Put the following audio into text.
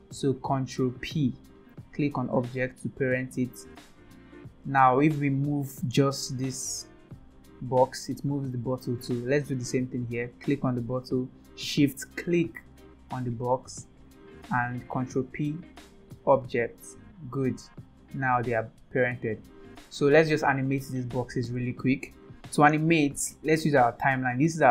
So Ctrl P, click on object to parent it. Now if we move just this box, it moves the bottle too. Let's do the same thing here. Click on the bottle, shift click on the box, and Ctrl P, object. Good. Now they are parented. So let's just animate these boxes really quick. To animate, let's use our timeline. This is our